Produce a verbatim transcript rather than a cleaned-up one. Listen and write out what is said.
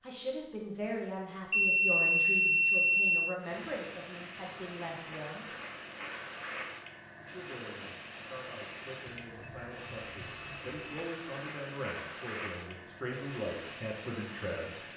I should have been very unhappy if your entreaties to obtain a remembrance of me had been less warm. Then slowly climbing down the ramp toward the strangely light, hand-footed tread